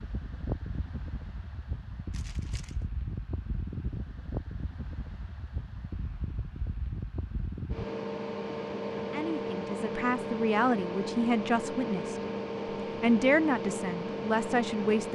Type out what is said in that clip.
Anything to surpass the reality which he had just witnessed, and dared not descend, lest I should waste